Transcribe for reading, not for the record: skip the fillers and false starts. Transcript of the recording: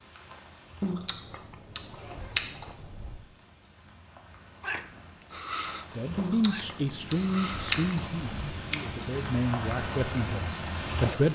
That would be a strange time. The dead man's last resting place.